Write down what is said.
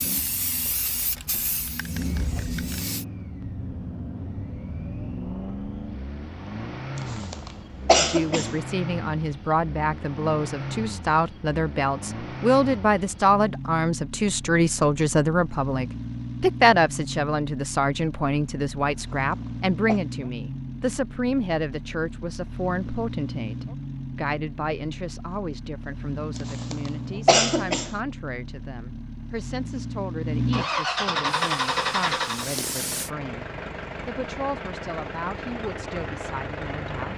Jew was receiving on his broad back the blows of 2 stout leather belts, wielded by the stolid arms of 2 sturdy soldiers of the Republic. "Pick that up," said Chauvelin to the sergeant, pointing to this white scrap, "and bring it to me." The supreme head of the church was a foreign potentate, guided by interests always different from those of the community, sometimes contrary to them. Her senses told her that each was sword in hand, crouching, ready for the spring. The patrols were still about. He would still be sighted, no doubt.